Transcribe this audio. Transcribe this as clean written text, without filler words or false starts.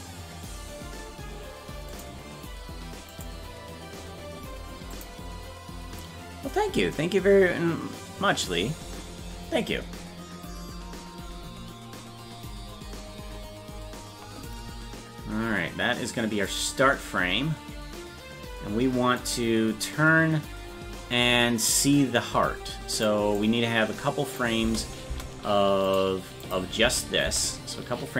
Well, thank you. Thank you very much, Lee. Thank you. Alright, that is going to be our start frame. And we want to turn and see the heart. So we need to have a couple frames of just this. So a couple frames